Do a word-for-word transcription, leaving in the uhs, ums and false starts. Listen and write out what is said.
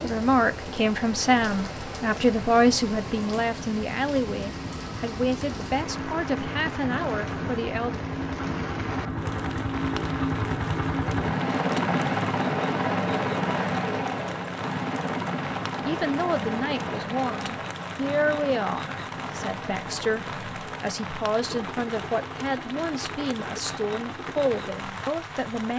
The remark came from Sam, after the boys who had been left in the alleyway had waited the best part of half an hour for the elder. Even though the night was warm, here we are, said Baxter, as he paused in front of what had once been a stone coal bin that the men